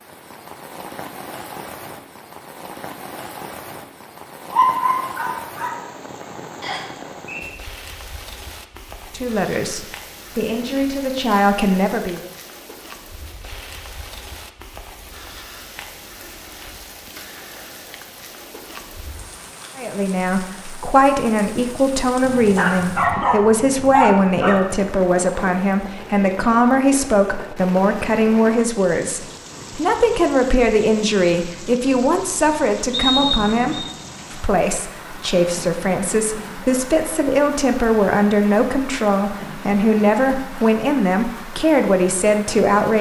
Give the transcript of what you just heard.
2 letters. The injury to the child can never be. Quietly now, quite in an equal tone of reasoning. It was his way when the ill temper was upon him, and the calmer he spoke, the more cutting were his words. Nothing can repair the injury if you once suffer it to come upon him. Place, chafed Sir Francis, whose fits of ill temper were under no control, and who never, when in them, cared what he said to outrage